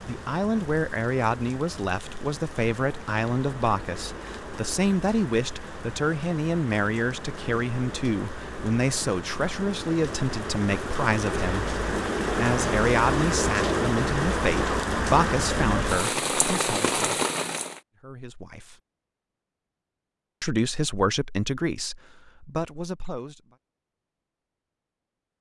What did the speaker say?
The island where Ariadne was left was the favorite island of Bacchus, the same that he wished the Tyrrhenian mariners to carry him to, when they so treacherously attempted to make prize of him. As Ariadne sat lamenting her fate, Bacchus found her and sought her his wife. Introduce his worship into Greece, but was opposed by